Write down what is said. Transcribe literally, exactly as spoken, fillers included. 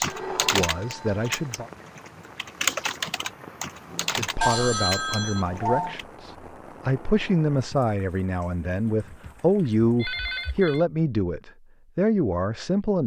was that I should potter about under my directions. I pushing them aside every now and then with, "Oh, you, here, let me do it. There you are, simple enough."